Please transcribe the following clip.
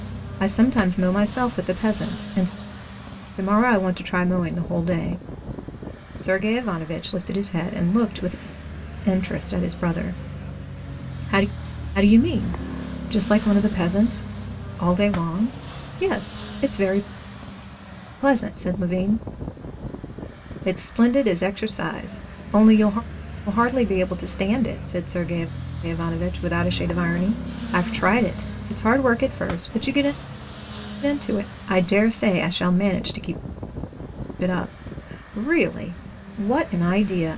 I sometimes mow myself with the peasants, and tomorrow I want to try mowing the whole day." Sergey Ivanovich lifted his head and looked with interest at his brother. How do you mean? Just like one of the peasants? All day long? Yes, it's very pleasant," said Levin. "It's splendid as exercise, only you'll hardly be able to stand it," said Sergey Ivanovich without a shade of irony. "I've tried it. It's hard work at first, but you get into it. I dare say I shall manage to keep it up." "Really? What an idea!